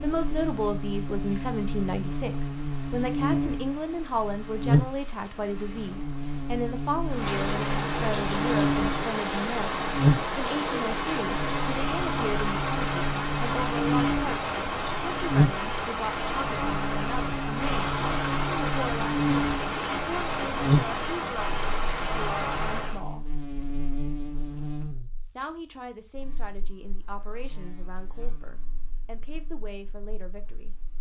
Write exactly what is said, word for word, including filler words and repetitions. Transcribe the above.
The most notable of these was in seventeen ninety-six, when the cats in England and Holland were generally attacked by the disease, and in the following year when it had spread over Europe and extended to America. In eighteen oh three it again appeared in this country, and over a large territory. Mister Benham, who bought the pocket dog of another for many pounds, in the war last year, informed me that there are three varieties, large and small. Now he tried the same strategy in the operations around Colesburg, and paved the way for later victory.